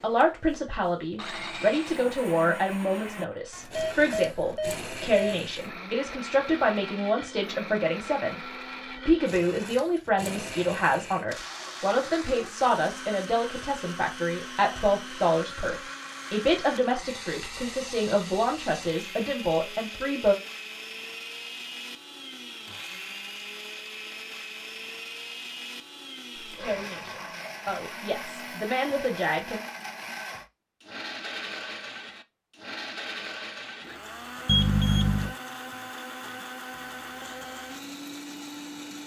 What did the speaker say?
a large principality ready to go to war at a moment's notice. For example, Carry Nation. It is constructed by making 1 stitch and forgetting 7. Peekaboo is the only friend the mosquito has on Earth. One of them paints sawdust in a delicatessen factory at $12 per. A bit of domestic fruit consisting of blonde tresses, a dimple, and 3 bows. Carry Nation. Oh, yes. The man with the jag can...